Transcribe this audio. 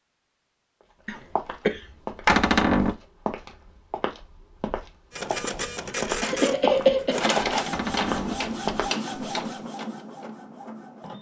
(no speech)